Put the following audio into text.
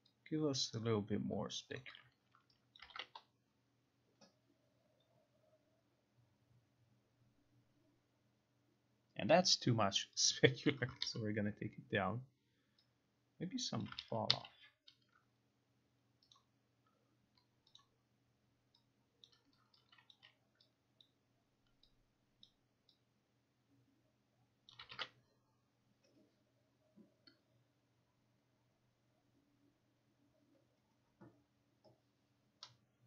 Give us a little bit more spec. And that's too much specular, so we're gonna take it down. Maybe some fall off.